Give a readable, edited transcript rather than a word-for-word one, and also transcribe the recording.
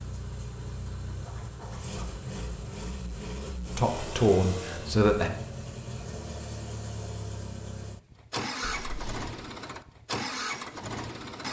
top tone so that